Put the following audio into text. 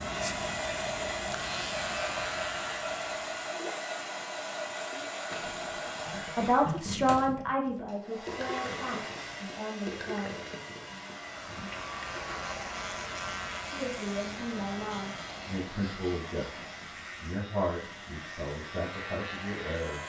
Adults with straw and ivy buds would fill casks with amber clay. Tearfully attend thy lodge. May Prince Bull reject me. In your heart, you sully sacrifice of your heirs,